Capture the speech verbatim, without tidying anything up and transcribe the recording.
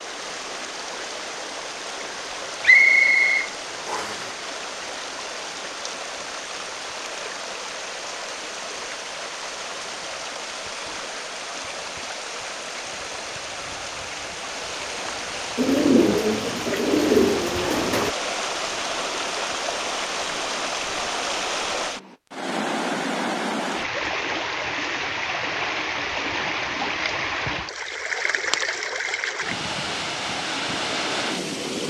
(no speech)